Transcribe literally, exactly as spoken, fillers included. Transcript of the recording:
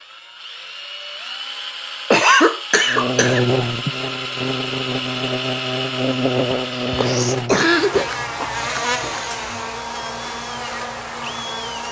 (no speech)